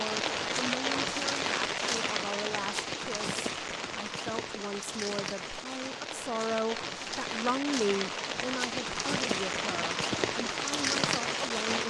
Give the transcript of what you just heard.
The momentary action of our last kiss, I felt once more the pang of sorrow that wrung me when I had parted with her and found myself alone